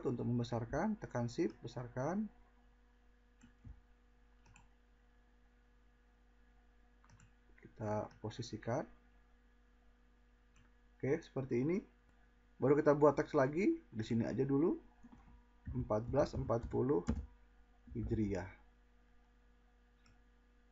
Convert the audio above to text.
untuk membesarkan, tekan Shift, besarkan. Kita posisikan. Oke, seperti ini. Baru kita buat teks lagi, di sini aja dulu. 1440 Hijriyah.